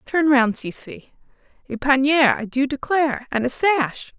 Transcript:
Turn round, Cissy. A panier, I do declare, and a sash.